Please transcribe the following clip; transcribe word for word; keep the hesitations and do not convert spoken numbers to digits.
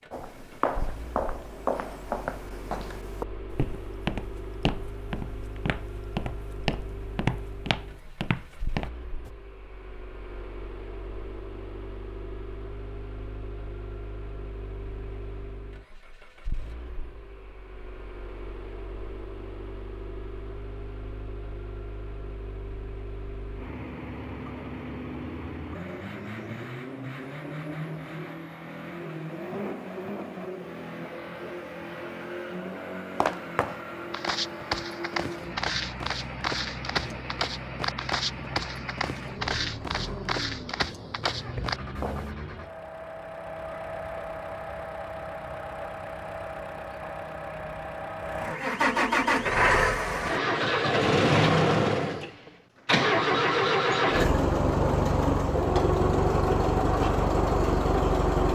(no speech)